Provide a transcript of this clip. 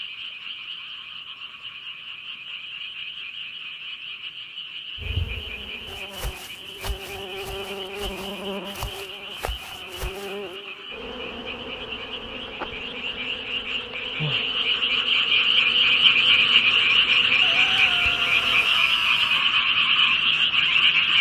(no speech)